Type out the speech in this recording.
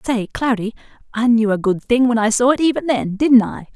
Say, Cloudy, I knew a good thing when I saw it even then, didn't I?